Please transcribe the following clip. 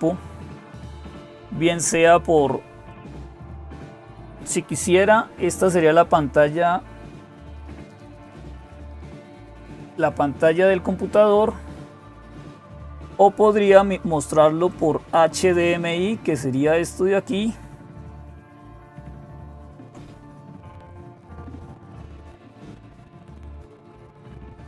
equipo, bien sea por, si quisiera, esta sería la pantalla del computador, o podría mostrarlo por HDMI, que sería esto de aquí.